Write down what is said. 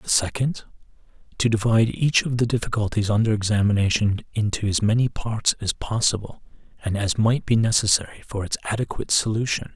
Second, to divide each of the difficulties under examination into as many parts as possible and as might be necessary for its adequate solution.